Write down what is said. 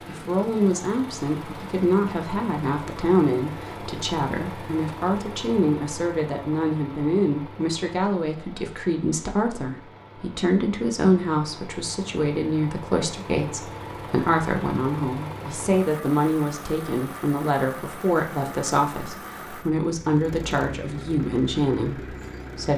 If Roland was absent, he could not have had half the town in to chatter, and if Arthur Channing asserted that none had been in, Mr. Galloway could give credence to Arthur. He turned into his own house, which was situated near the cloister gates, and Arthur went on home. I say that the money was taken from the letter before it left this office, when it was under the charge of you and Channing.